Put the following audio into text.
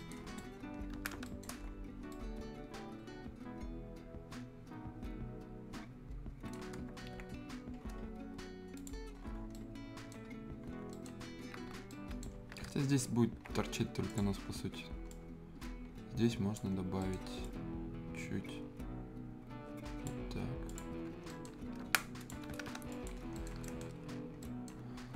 Хотя здесь будет торчать только нос, по сути. Здесь можно добавить чуть вот так.